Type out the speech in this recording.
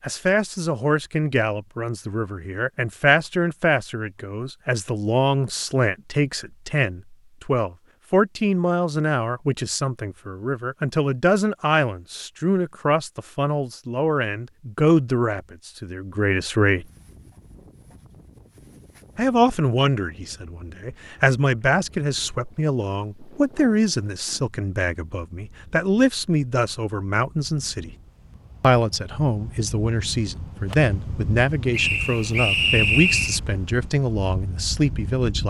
As fast as a horse can gallop runs the river here, and faster it goes as the long slant takes it 10, 12, 14 miles an hour, which is something for a river, until a dozen islands strewn across the funnel's lower end goad the rapids to their greatest rate. "I have often wondered," he said one day, "as my basket has swept me along, what there is in this silken bag above me that lifts me thus over mountains and city." Pilots at home is the winter season, for then, with navigation frozen up, they have weeks to spend drifting along in the sleepy village life